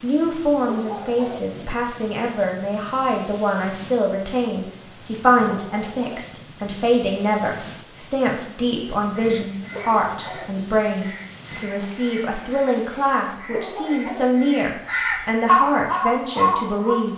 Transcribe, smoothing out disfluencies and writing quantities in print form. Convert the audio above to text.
New forms and faces passing ever may hide the one I still retain, defined and fixed and fading never, stamped deep on vision, heart, and brain, to receive a thrilling clasp which seemed so near, and the heart ventured to believe